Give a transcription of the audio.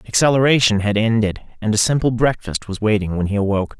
Acceleration had ended, and a simple breakfast was waiting when he awoke.